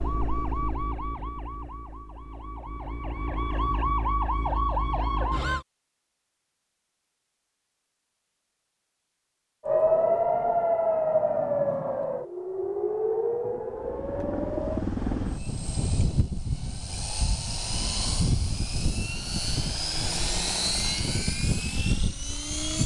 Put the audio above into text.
(no speech)